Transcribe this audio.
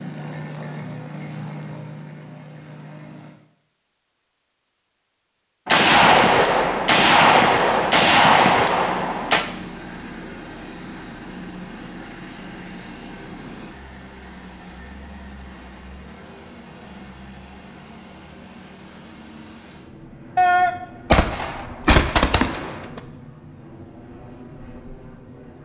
(no speech)